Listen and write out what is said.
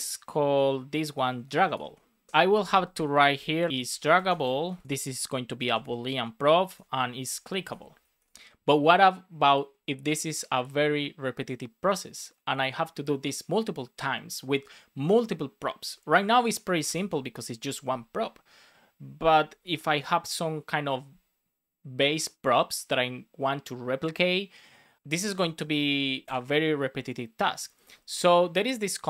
let's call this one draggable. I will have to write here is draggable. This is going to be a Boolean proof and is clickable. But what about if this is a very repetitive process and I have to do this multiple times with multiple props? Right now it's pretty simple because it's just one prop. But if I have some kind of base props that I want to replicate, this is going to be a very repetitive task. So there is this